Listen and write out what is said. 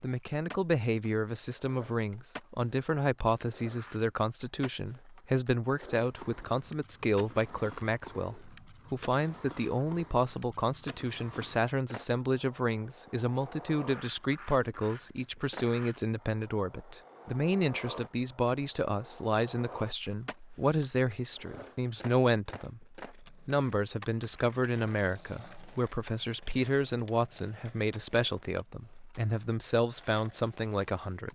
The mechanical behavior of a system of rings, on different hypotheses as to their constitution, has been worked out with consummate skill by Clerk Maxwell, who finds that the only possible constitution for Saturn's assemblage of rings is a multitude of discrete particles, each pursuing its independent orbit. The main interest of these bodies to us lies in the question, what is their history? There seems no end to them. Numbers have been discovered in America, where Professors Peters and Watson have made a specialty of them, and have themselves found something like 100.